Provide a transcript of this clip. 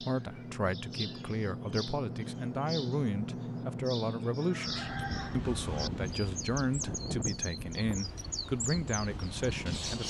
Horta tried to keep clear of their politics and died ruined after a lot of revolutions. Simple soul that just yearned to be taken in could bring down a concession and the